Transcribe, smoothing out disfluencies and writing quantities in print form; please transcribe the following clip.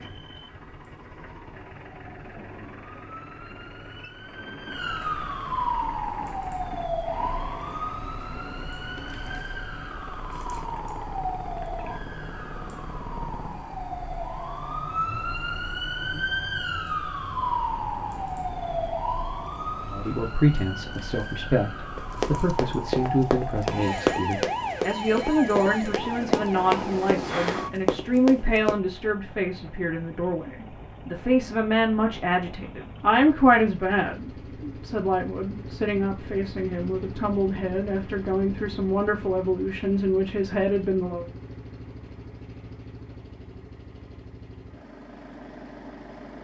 Or pretense of self-respect, the purpose would seem to have been presently executed. As he opened the door in pursuance of a nod from Lightfoot, an extremely pale and disturbed face appeared in the doorway. The face of a man much agitated. "I'm quite as bad," said Lightwood, sitting up facing him with a tumbled head after going through some wonderful evolutions in which his head had been the low.